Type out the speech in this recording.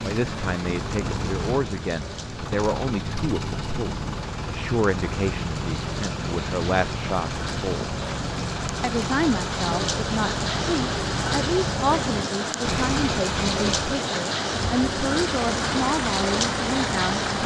By this time they had taken to their oars again, but there were only 2 of them full, a sure indication of the extent to which her last shot was full. I resigned myself, if not to sleep, at least alternately to the contemplation of these pictures, and the perusal of a small volume of accounts